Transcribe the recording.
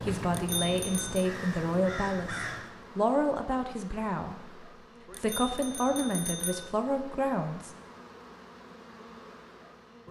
His body lay in state in the royal palace, laurel about his brow, the coffin ornamented with floral crowns.